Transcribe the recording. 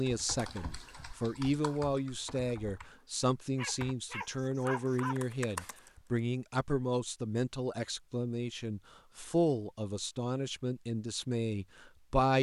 a second, for even while you stagger, something seems to turn over in your head, bringing uppermost the mental exclamation, full of astonishment and dismay, "By